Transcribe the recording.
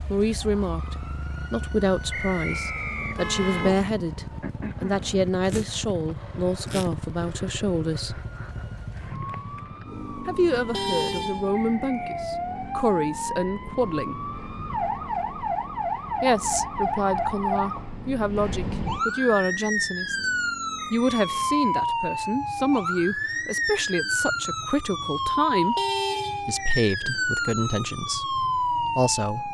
Maurice remarked, not without surprise, that she was bareheaded, and that she had neither shawl nor scarf about her shoulders. Have you ever heard of the Roman bunkers, curries and quadling? Yes, replied Conrad, you have logic, but you are a Jansenist. You would have seen that person, some of you, especially at such a critical time. Is paved with good intentions. Also,